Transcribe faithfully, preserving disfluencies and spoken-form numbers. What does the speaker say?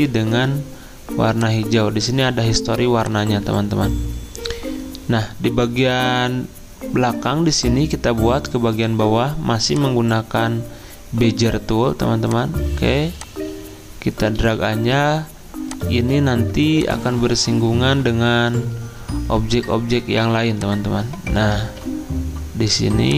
dengan warna hijau. Di sini ada history warnanya, teman-teman. Nah, di bagian belakang di sini kita buat ke bagian bawah masih menggunakan bezier tool, teman-teman. Oke. Kita drag aja. Ini nanti akan bersinggungan dengan objek-objek yang lain, teman-teman. Nah, di sini